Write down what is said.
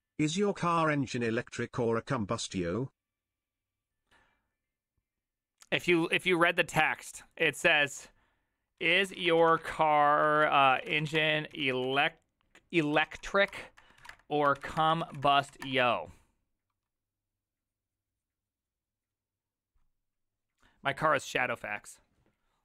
Is your car engine electric or a combustio? If you read the text, it says, "Is your car engine electric or combustio?" My car is Shadowfax.